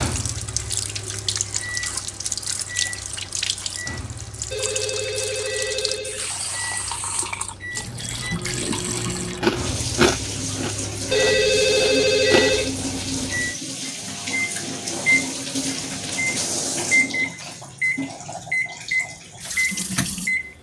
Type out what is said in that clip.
(no speech)